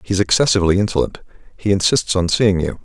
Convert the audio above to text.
He's excessively insolent. He insists on seeing you.